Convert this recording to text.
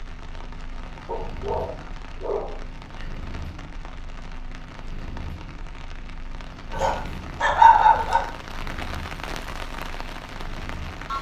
(no speech)